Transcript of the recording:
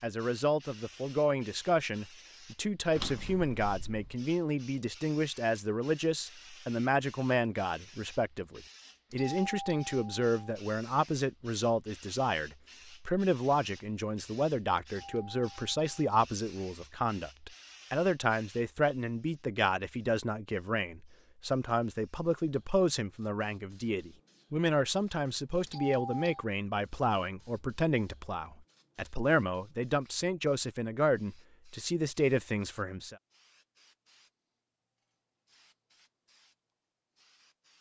As a result of the foregoing discussion, the two types of human gods may conveniently be distinguished as the religious and the magical man god, respectively. It is interesting to observe that where an opposite result is desired, primitive logic enjoins the weather doctor to observe precisely opposite rules of conduct. At other times they threaten and beat the god if he does not give rain. Sometimes they publicly depose him from the rank of deity. Women are sometimes supposed to be able to make rain by plowing or pretending to plow. At Palermo, they dumped St. Joseph in a garden to see the state of things for himself.